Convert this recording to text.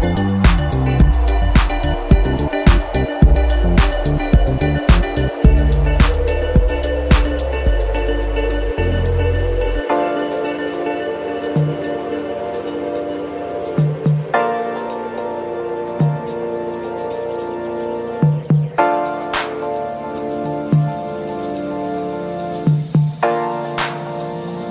(no speech)